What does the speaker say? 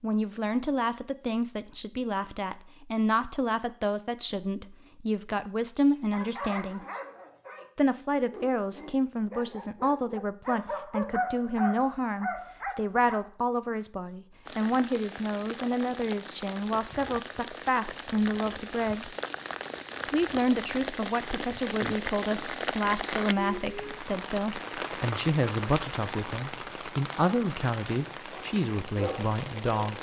When you've learned to laugh at the things that should be laughed at, and not to laugh at those that shouldn't, you've got wisdom and understanding." Then a flight of arrows came from the bushes, and although they were blunt and could do him no harm, they rattled all over his body, and one hit his nose and another his chin, while several stuck fast in the loaves of bread. "We've learned the truth of what Professor Woodley told us last Philomathic," said Phil. "And she has a butterscotch with her. In other localities, she is replaced by a dog."